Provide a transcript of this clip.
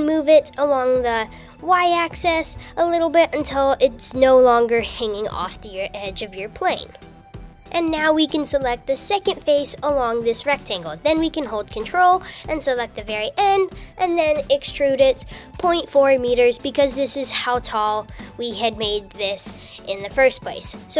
Move it along the y-axis a little bit until it's no longer hanging off the edge of your plane. And now we can select the second face along this rectangle. Then we can hold Control and select the very end and then extrude it 0.4 meters because this is how tall we had made this in the first place. So